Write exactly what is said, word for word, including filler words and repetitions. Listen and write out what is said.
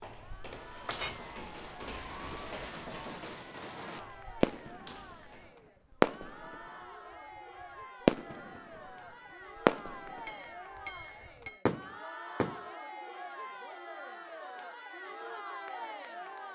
(no speech)